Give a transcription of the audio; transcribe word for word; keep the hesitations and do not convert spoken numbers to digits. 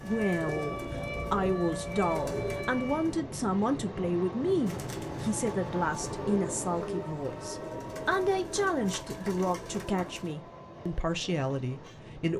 Well, I was dull and wanted someone to play with me, he said at last in a sulky voice, and I challenged the rock to catch me. Impartiality, in